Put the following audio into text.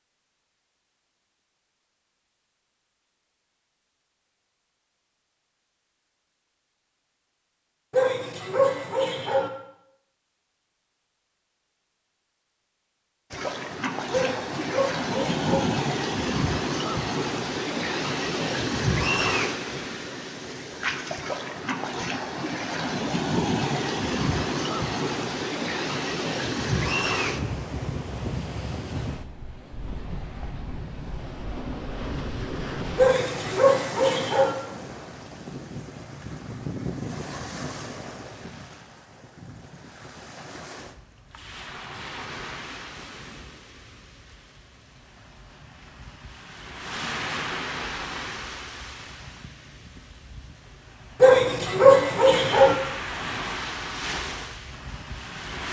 (no speech)